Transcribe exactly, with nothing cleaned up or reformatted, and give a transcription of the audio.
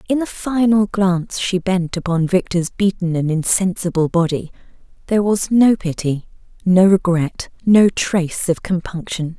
In the final glance she bent upon Victor's beaten and insensible body, there was no pity, no regret, no trace of compunction.